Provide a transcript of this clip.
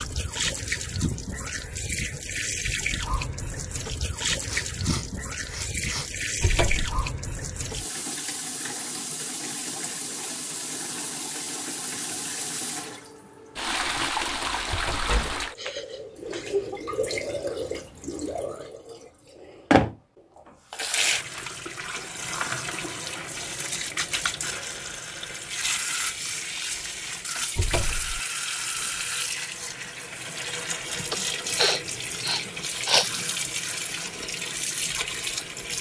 (no speech)